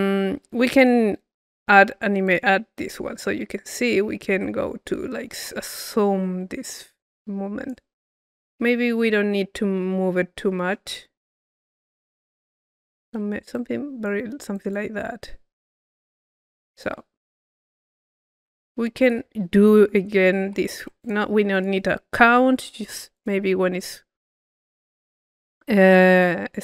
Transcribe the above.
We can add this one, so you can see we can go to like zoom this movement. Maybe we don't need to move it too much. Something like that. So we can do again this. We don't need a count. Just maybe when it's